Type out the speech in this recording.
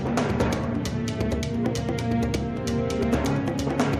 (no speech)